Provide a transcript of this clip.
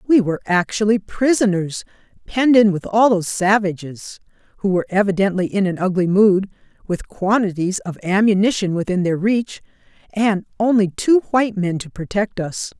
We were actually prisoners, penned in with all those savages, who were evidently in an ugly mood, with quantities of ammunition within their reach, and only 2 white men to protect us.